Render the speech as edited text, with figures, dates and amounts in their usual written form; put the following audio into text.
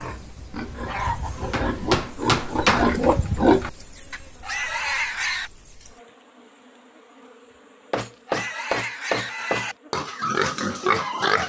(no speech)